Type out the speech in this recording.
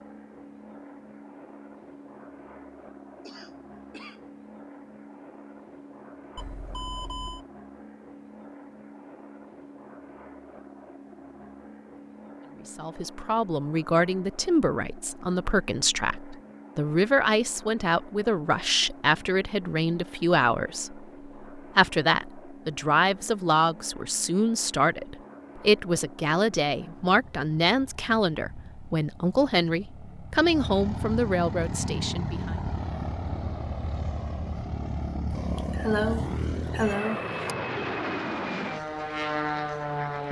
Solve his problem regarding the timber rights on the Perkins Tract. The river ice went out with a rush after it had rained a few hours. After that, the drives of logs were soon started. It was a gala day marked on Nan's calendar when Uncle Henry, coming home from the railroad station behind. Hello? Hello?